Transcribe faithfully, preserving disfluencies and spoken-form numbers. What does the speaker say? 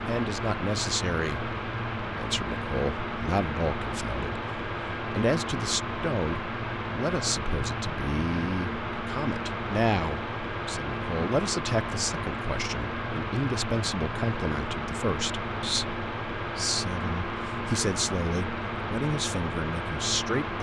And is not necessary, answered Nicole, not at all confounded. And as to the stone, let us suppose it to be a comet. Now, said Nicole, let us attack the second question, an indispensable complement of the first. S seven, he said slowly, wetting his finger and making straight